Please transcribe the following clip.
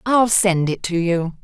I'll send it to you.